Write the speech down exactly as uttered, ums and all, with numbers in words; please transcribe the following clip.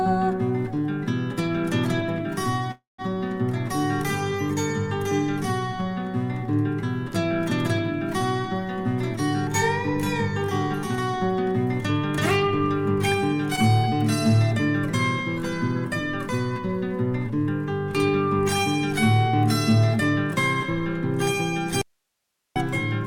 (no speech)